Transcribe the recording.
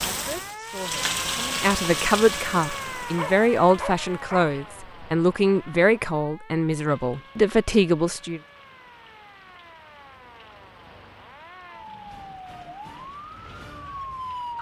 Coming out of a covered cup in very old-fashioned clothes and looking very cold and miserable. The fatigable student.